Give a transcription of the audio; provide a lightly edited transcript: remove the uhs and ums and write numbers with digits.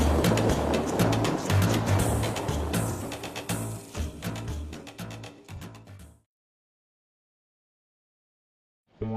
(no speech)